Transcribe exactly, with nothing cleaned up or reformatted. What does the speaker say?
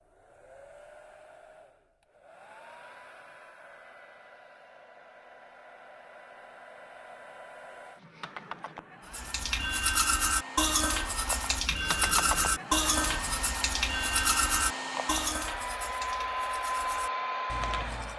(no speech)